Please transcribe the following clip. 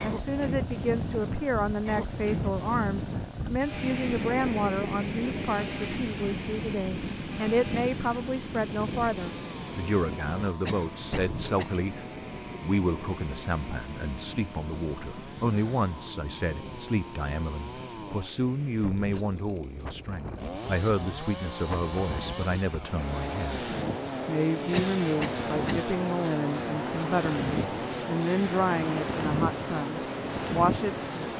as soon as it begins to appear on the neck, face, or arms, commence using the bran water on these parts repeatedly through the day, and it may probably spread no farther. The Juragan of the boat said sulkily, "We will cook in the sampan and sleep on the water." "Only once," I said. "Sleep, Diamelan, for soon you may want all your strength." I heard the sweetness of her voice, but I never turned my head. "May be removed by dipping the linen in some buttermilk and then drying it in a hot sun. Wash it